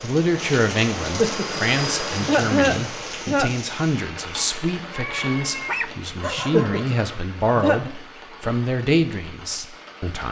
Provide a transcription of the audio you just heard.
The literature of England, France, and Germany contains hundreds of sweet fictions whose machinery has been borrowed from their daydreams.